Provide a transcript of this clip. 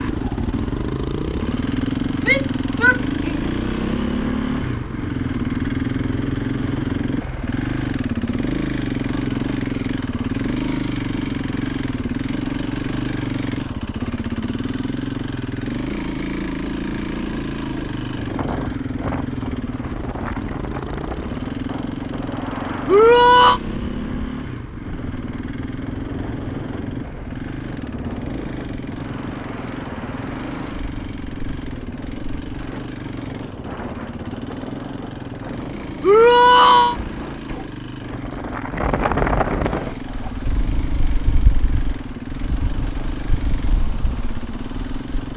Mr. P.